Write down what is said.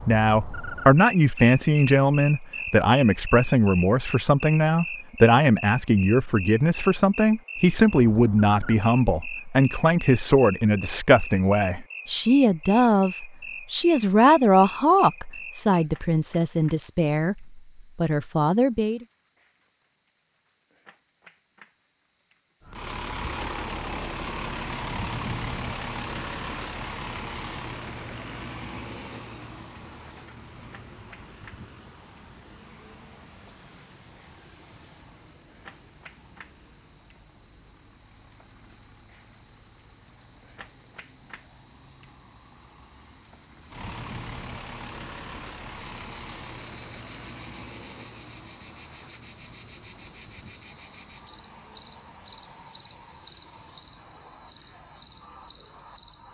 Now, are not you fancying, gentlemen, that I am expressing remorse for something now? That I am asking your forgiveness for something? He simply would not be humble, and clanked his sword in a disgusting way. She a dove? She is rather a hawk, sighed the princess in despair. But her father bade